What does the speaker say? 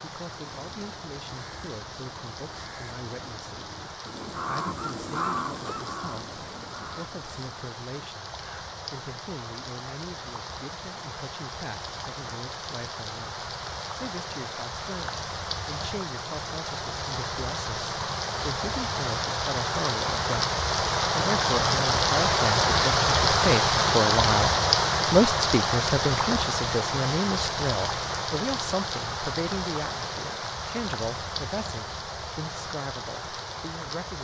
because without the information here came from books and eyewitnesses, either from the Savior's mother herself or from Singapore Revelation, into whom we owe many of the most beautiful and touching facts of the Lord's life on earth. Say this to yourself still, and change your self-consciousness into quiescence, for giving here is but a hurry of breath, and therefore only requires then the dedicated faith for a while. Most speakers have been conscious of this in a nameless thrill, a real something pervading the atmosphere, tangible, evanescent, indescribable, but yet recognizable